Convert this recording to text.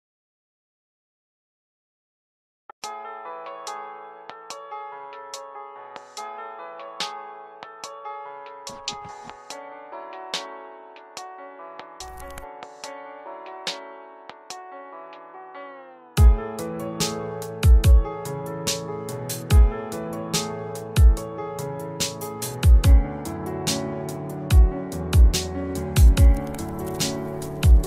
(no speech)